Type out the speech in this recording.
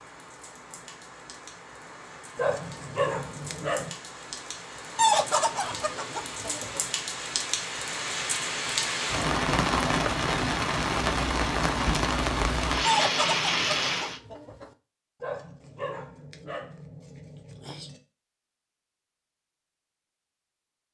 (no speech)